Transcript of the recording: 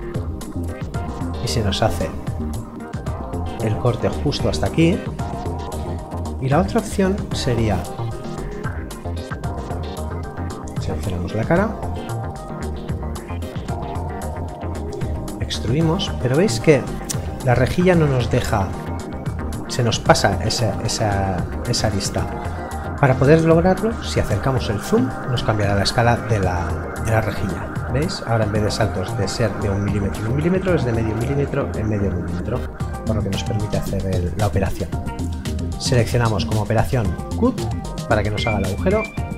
Y se nos hace el corte justo hasta aquí. Y la otra opción sería, seleccionamos la cara, extruimos, pero veis que la rejilla no nos deja, se nos pasa esa arista. Para poder lograrlo, si acercamos el zoom, nos cambiará la escala de la rejilla. ¿Veis? Ahora en vez de saltos de ser de 1 milímetro en 1 milímetro, es de medio milímetro en medio milímetro, por lo que nos permite hacer la operación. Seleccionamos como operación Cut para que nos haga el agujero